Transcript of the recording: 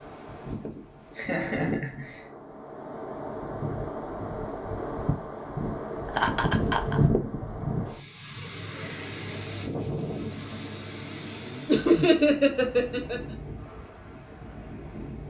(no speech)